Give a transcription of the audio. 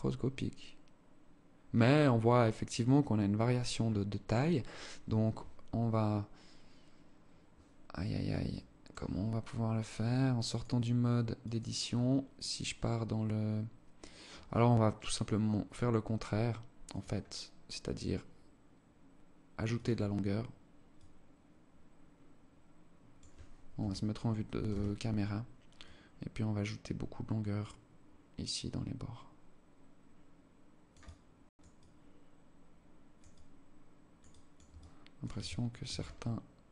microscopique. Mais on voit effectivement qu'on a une variation de taille, donc on va... Aïe aïe aïe, comment on va pouvoir le faire? En sortant du mode d'édition, si je pars dans le... Alors on va tout simplement faire le contraire, en fait, c'est-à-dire ajouter de la longueur. On va se mettre en vue de caméra, et puis on va ajouter beaucoup de longueur ici dans les bords. L'impression que certains